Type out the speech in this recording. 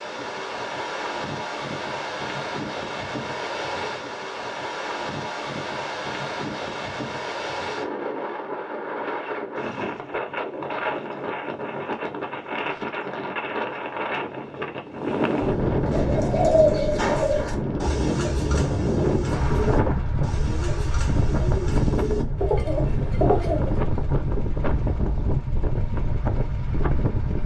(no speech)